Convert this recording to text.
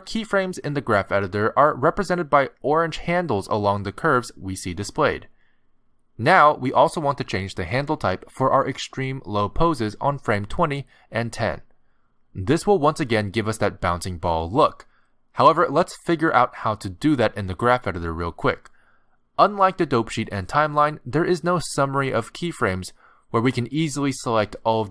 keyframes in the graph editor are represented by orange handles along the curves we see displayed. Now we also want to change the handle type for our extreme low poses on frame 20 and 10. This will once again give us that bouncing ball look. However, let's figure out how to do that in the graph editor real quick. Unlike the dope sheet and timeline, there is no summary of keyframes where we can easily select all of